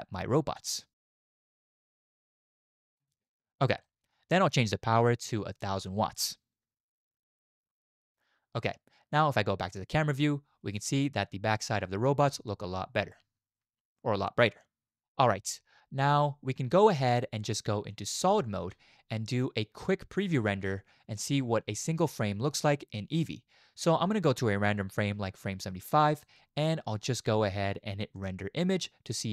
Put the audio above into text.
my robots. Okay, then I'll change the power to 1000 watts. Okay, now if I go back to the camera view, we can see that the backside of the robots look a lot better, or a lot brighter. All right, now we can go ahead and just go into solid mode and do a quick preview render and see what a single frame looks like in Eevee. So I'm gonna go to a random frame like frame 75, and I'll just go ahead and hit render image to see